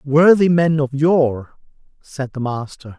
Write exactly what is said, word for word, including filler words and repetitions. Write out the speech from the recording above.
"Worthy men of yore," said the master,